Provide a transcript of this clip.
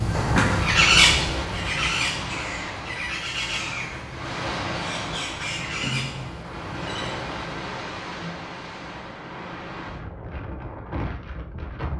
(no speech)